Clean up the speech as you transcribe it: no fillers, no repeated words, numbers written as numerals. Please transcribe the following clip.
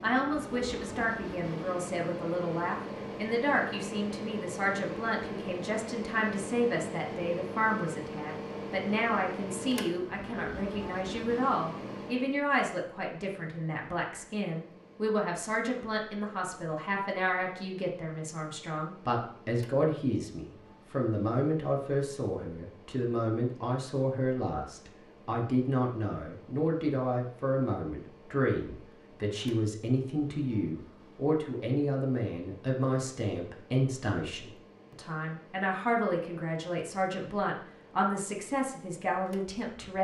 "I almost wish it was dark again," the girl said with a little laugh. "In the dark you seem to me the Sergeant Blunt who came just in time to save us that day the farm was attacked. But now I can see you, I cannot recognize you at all. Even your eyes look quite different in that black skin. We will have Sergeant Blunt in the hospital half an hour after you get there, Miss Armstrong." But as God hears me, from the moment I first saw her to the moment I saw her last, I did not know, nor did I for a moment dream that she was anything to you or to any other man of my stamp and station. And I heartily congratulate Sergeant Blunt on the success of his gallant attempt to